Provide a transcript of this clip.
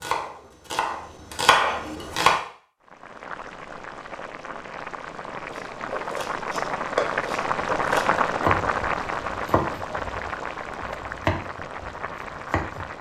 (no speech)